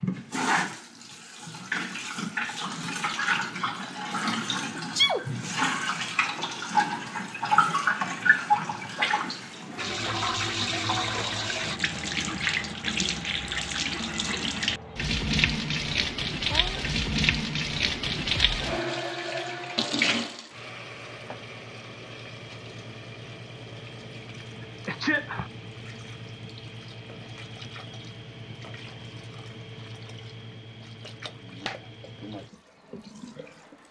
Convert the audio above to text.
Chip.